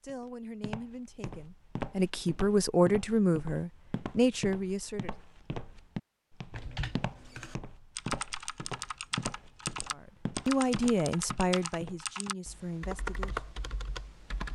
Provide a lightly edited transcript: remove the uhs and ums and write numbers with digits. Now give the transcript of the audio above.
Still, when her name had been taken, and a keeper was ordered to remove her, nature reasserted a new idea inspired by his genius for investigation.